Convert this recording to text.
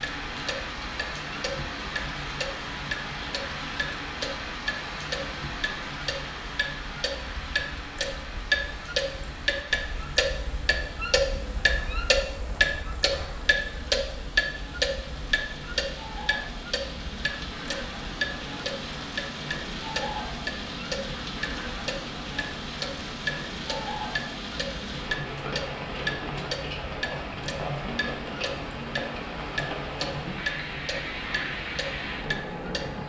(no speech)